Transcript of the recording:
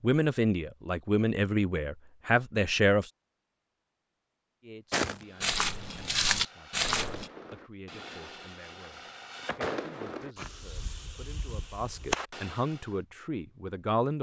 Women of India, like women everywhere, have their share of creates the unseen and finds herself a creative force in their world. Skeleton was busy first, put into a basket, and hung to a tree with a garland